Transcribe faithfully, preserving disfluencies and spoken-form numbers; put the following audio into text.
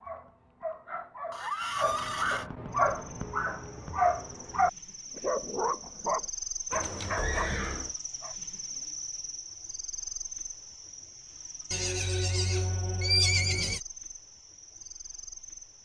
(no speech)